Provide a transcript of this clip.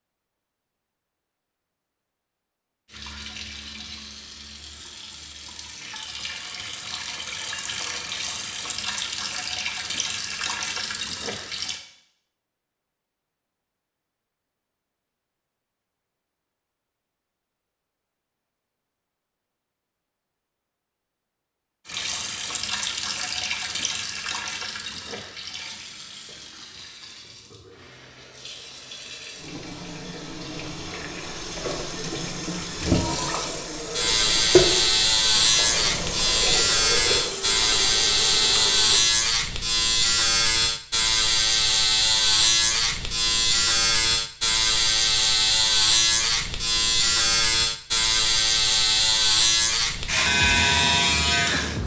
(no speech)